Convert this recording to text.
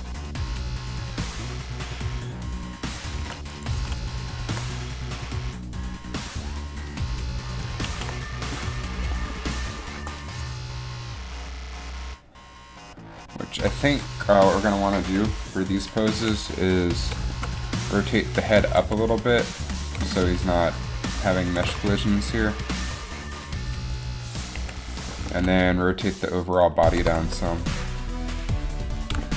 Which I think what we're going to want to do for these poses is rotate the head up a little bit so he's not having mesh collisions here. And then rotate the overall body down some.